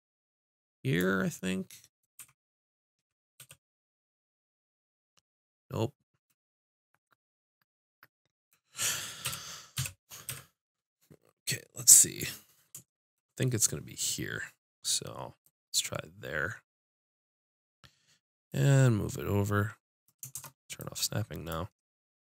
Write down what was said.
here, I think. Nope. Okay, let's see. I think it's going to be here. So let's try there. And move it over. Turn off snapping now.